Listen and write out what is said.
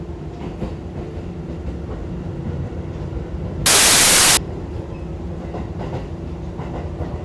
(no speech)